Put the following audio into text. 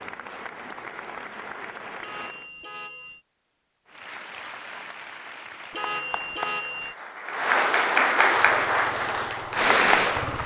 (no speech)